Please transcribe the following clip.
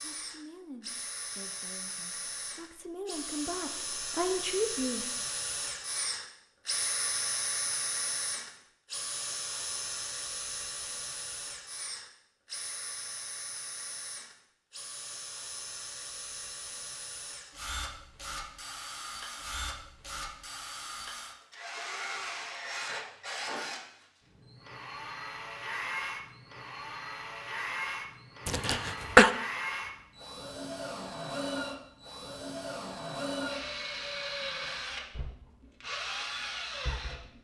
Maximilian, said Valentine. Maximilian, come back. I entreat you.